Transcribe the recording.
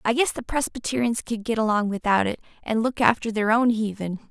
I guess the Presbyterians could get along without it and look after their own heathen.